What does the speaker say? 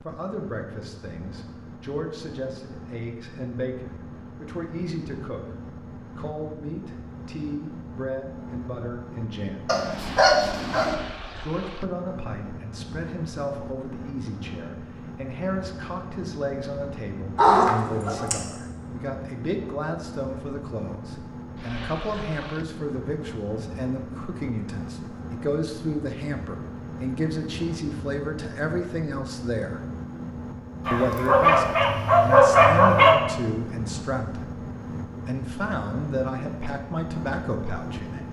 For other breakfast things, George suggested eggs and bacon, which were easy to cook, cold meat, tea, bread, and butter, and jam. George put on a pipe and spread himself over the easy chair, and Harris cocked his legs on the table and lit a cigar. We got a big Gladstone for the clothes, and a couple of hampers for the victuals and the cooking utensils. It goes through the hamper and gives a cheesy flavor to everything else there. Whether it wasn't, and I slammed it out too and strapped it, and found that I had packed my tobacco pouch in it.